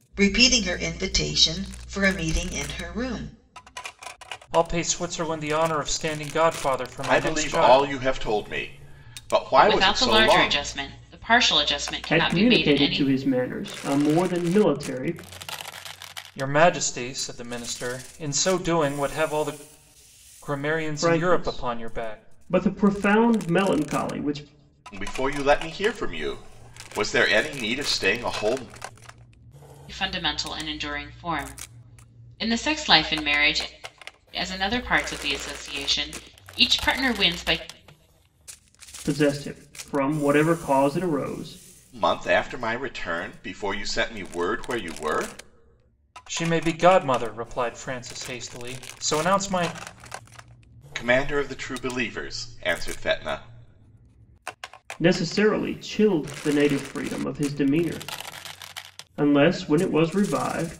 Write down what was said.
repeating her invitation for a meeting in her room. I'll pay Switzerland the honor of standing godfather for my next child. I believe all you have told me. But why was it so long? Without the larger adjustment, the partial adjustment cannot be made in any... to his manners are more than military. Your Majesty, said the minister, in so doing would have all the grammarians in Europe upon your back. But the profound melancholy which... Before you let me hear from you, was there any need of staying a whole... fundamental and enduring form. In the sex life in marriage, as in other parts of the association, each partner wins by... possessed him, from whatever cause it arose. Month after my return, before you sent me word where you were? She may be godmother, replied Francis hastily, so announce my... Commander of the True Believers, answered Fetna. Necessarily chilled the native freedom of his demeanor, unless when it was revived,